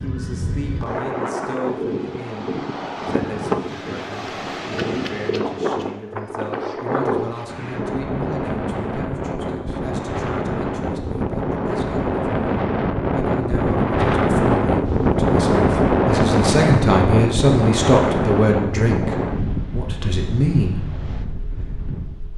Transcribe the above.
He was asleep behind the stove said this very much ashamed of himself. You might as well ask him how to eat molecules with a pair of chopsticks as to try to interest me about the best kind of when I know of what is before me. To myself, this is the second time he has suddenly stopped at the word drink. What does it mean?